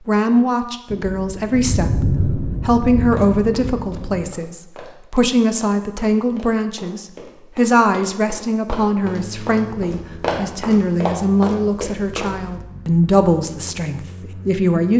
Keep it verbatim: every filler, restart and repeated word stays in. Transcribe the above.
Ram watched the girl's every step, helping her over the difficult places, pushing aside the tangled branches, his eyes resting upon her as frankly, as tenderly as a mother looks at her child, and doubles the strength if you are used